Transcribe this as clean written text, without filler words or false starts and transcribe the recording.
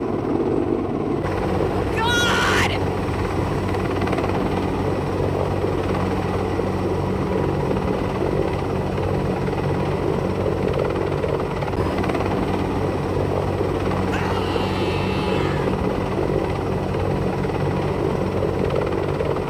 (no speech)